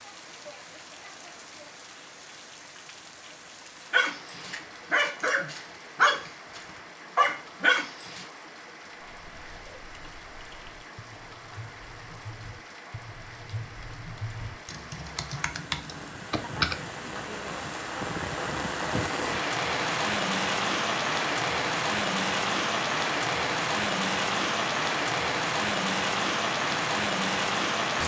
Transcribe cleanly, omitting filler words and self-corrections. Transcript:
(no speech)